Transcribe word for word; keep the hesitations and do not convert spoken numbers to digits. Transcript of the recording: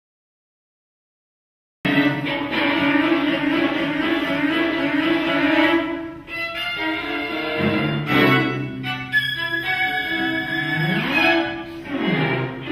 (no speech)